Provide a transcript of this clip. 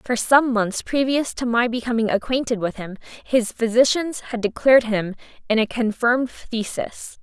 For some months previous to my becoming acquainted with him, his physicians had declared him in a confirmed phthisis.